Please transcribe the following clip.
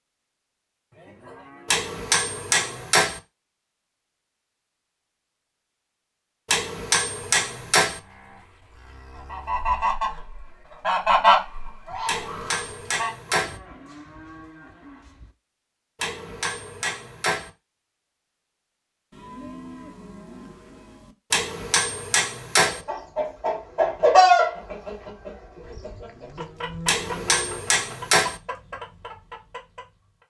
(no speech)